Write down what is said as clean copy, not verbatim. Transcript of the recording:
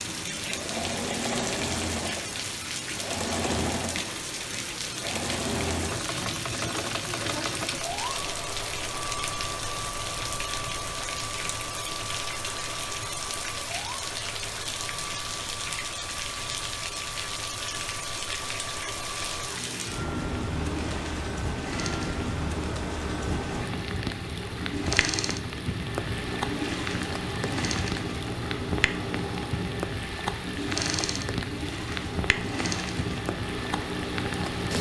(no speech)